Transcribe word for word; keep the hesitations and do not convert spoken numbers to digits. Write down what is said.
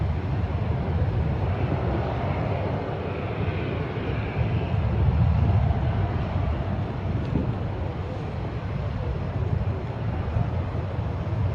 (no speech)